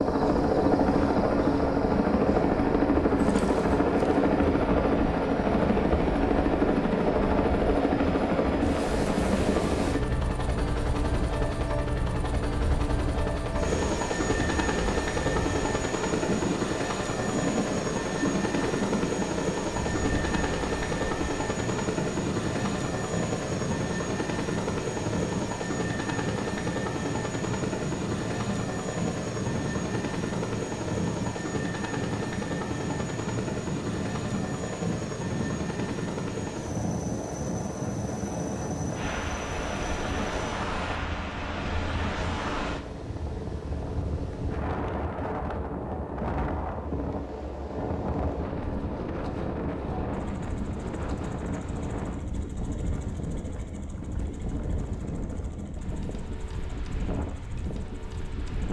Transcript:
(no speech)